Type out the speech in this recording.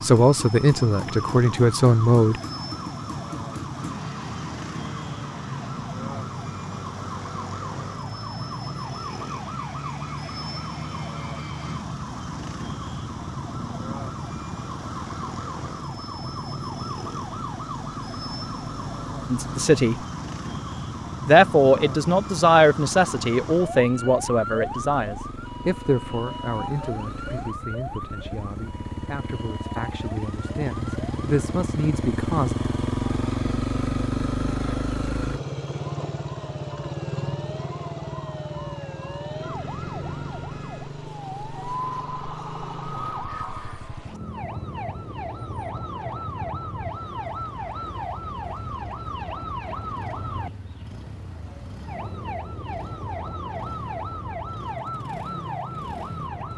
so also the intellect according to its own mode. The city. Therefore, it does not desire of necessity all things whatsoever it desires. If therefore our intellect, previously in potentiality, afterwards actually understands, this must needs be caused.